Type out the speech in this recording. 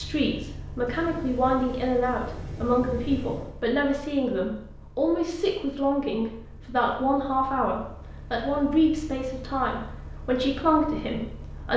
Streets, mechanically winding in and out among the people, but never seeing them, almost sick with longing for that 1 half hour, that one brief space of time, when she clung to him,